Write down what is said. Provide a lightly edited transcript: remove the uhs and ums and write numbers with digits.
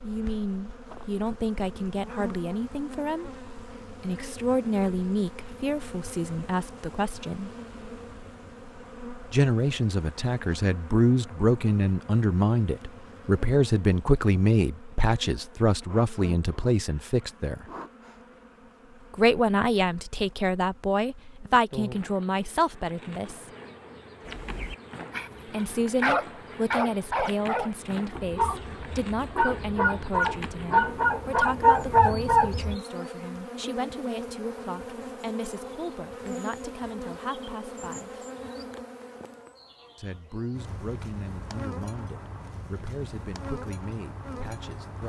You mean, you don't think I can get hardly anything for him? An extraordinarily meek, fearful Susan asked the question. Generations of attackers had bruised, broken, and undermined it. Repairs had been quickly made, patches thrust roughly into place and fixed there. Great one I am to take care of that boy, if I can't control myself better than this. And Susan, looking at his pale, constrained face, did not quote any more poetry to him, or talk about the glorious future in store for him. She went away at 2 o'clock, and Mrs. Colebrook was not to come until 5:30. Had bruised, broken, and undermined it. Repairs had been quickly made, patches